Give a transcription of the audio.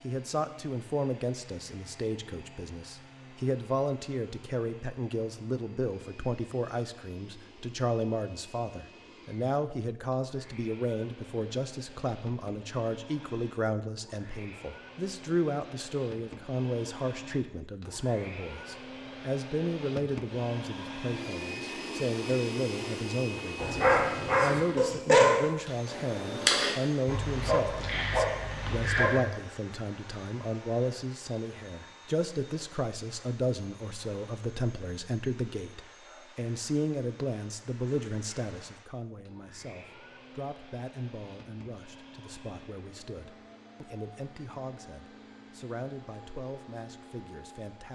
He had sought to inform against us in the stagecoach business. He had volunteered to carry Pettingill's little bill for 24 ice creams to Charlie Martin's father, and now he had caused us to be arraigned before Justice Clapham on a charge equally groundless and painful. This drew out the story of Conway's harsh treatment of the smaller boys. As Benny related the wrongs of his playfellows, saying very little of his own grievances, I noticed that Mr. Grimshaw's hand, unknown to himself perhaps, rested lightly from time to time on Wallace's sunny hair. Just at this crisis, a dozen or so of the Templars entered the gate, and seeing at a glance the belligerent status of Conway and myself, dropped bat and ball and rushed to the spot where we stood. In an empty hogshead, surrounded by 12 masked figures, fantastic